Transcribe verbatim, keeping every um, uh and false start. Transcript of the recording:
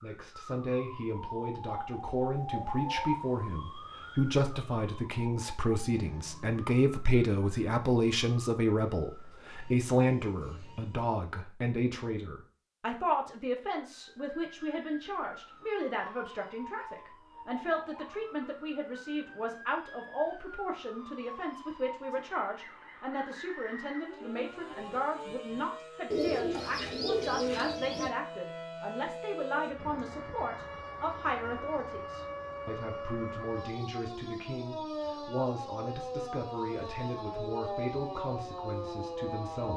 Next Sunday he employed Doctor Corin to preach before him, who justified the king's proceedings, and gave Peto the appellations of a rebel, a slanderer, a dog, and a traitor. I thought the offense with which we had been charged merely that of obstructing traffic, and felt that the treatment that we had received was out of all proportion to the offense with which we were charged, and that the superintendent, the matron, and guards would not have dared to act towards us as they had acted, unless they relied upon the support of higher authorities. Might have proved more dangerous to the king, was on its discovery attended with more fatal consequences to themselves.